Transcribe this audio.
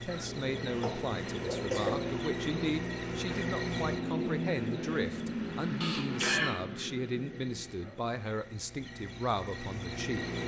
Countess made no reply to this remark, of which indeed she did not quite comprehend the drift, unheeding the snub she had administered by her instinctive rub upon her cheek.